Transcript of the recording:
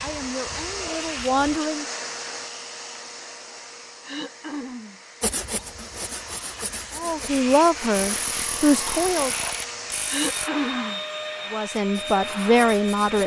I am your own little wandering... all who love her, whose toil was in but very moderate